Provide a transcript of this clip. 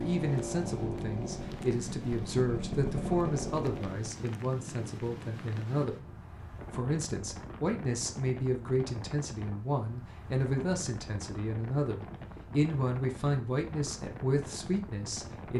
Even in sensible things, it is to be observed that the form is otherwise in one sensible than in another. For instance, whiteness may be of great intensity in one, and of a less intensity in another. In one we find whiteness with sweetness, in